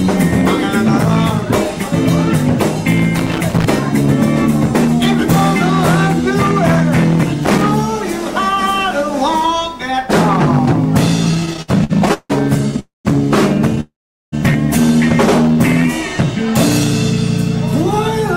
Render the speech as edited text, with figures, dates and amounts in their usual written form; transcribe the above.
(no speech)